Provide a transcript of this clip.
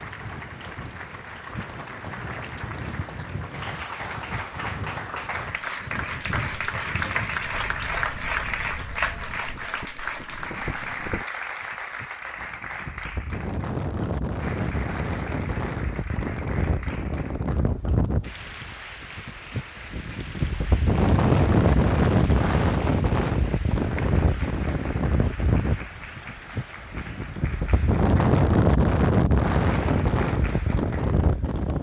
(no speech)